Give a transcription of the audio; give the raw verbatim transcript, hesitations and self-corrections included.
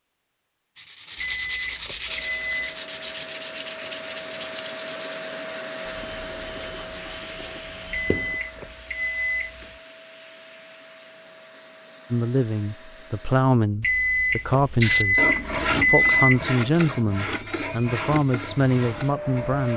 And the living, the ploughmen, the carpenters, the fox-hunting gentlemen, and the farmers smelling of mutton bran